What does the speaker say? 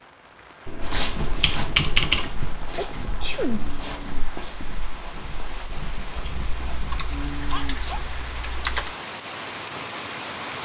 (no speech)